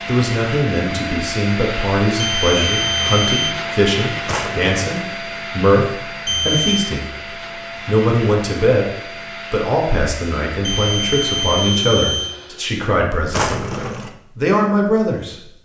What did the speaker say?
There was nothing then to be seen but parties of pleasure, hunting, fishing, dancing, mirth, and feasting. Nobody went to bed, but all passed the night in playing tricks upon each other. She cried presently, "They are my brothers!"